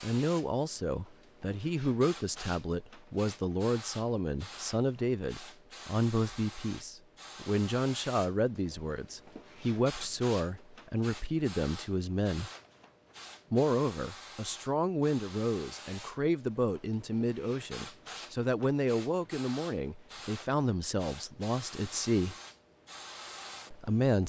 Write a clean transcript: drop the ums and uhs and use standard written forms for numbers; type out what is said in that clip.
And know also that he who wrote this tablet was the Lord Solomon, son of David. On both be peace." When Janshah read these words, he wept sore and repeated them to his men. Moreover, a strong wind arose and drave the boat into mid-ocean, so that when they awoke in the morning, they found themselves lost at sea. A man